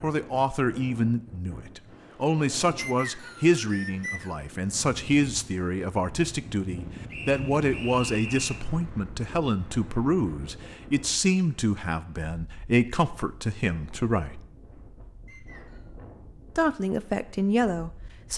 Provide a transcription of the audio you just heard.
or the author even knew it. Only such was his reading of life and such his theory of artistic duty that what it was a disappointment to Helen to peruse, it seemed to have been a comfort to him to write. Startling effect in yellow.